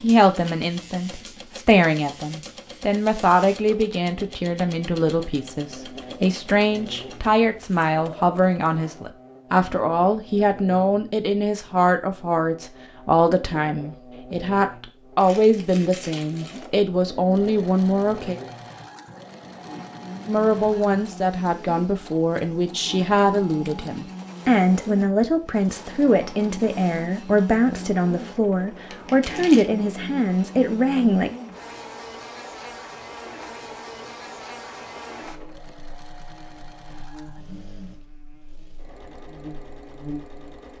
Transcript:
He held them an instant, staring at them, then methodically began to tear them into little pieces, a strange, tired smile hovering on his lips. After all, he had known it in his heart of hearts all the time. It had always been the same. It was only one more occasion, memorable ones that had gone before, in which she had eluded him. And when the little prince threw it into the air, or bounced it on the floor, or turned it in his hands, it rang like